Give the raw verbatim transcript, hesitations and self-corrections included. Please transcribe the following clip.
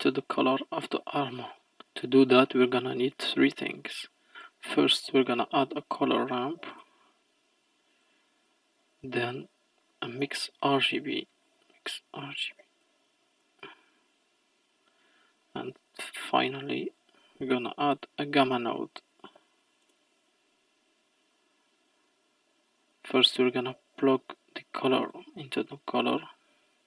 to the color of the armor. To do that, we're gonna need three things. First, we're gonna add a color ramp, then a mix R G B, mix R G B, and finally we're gonna add a gamma node. First, we're gonna plug the color into the color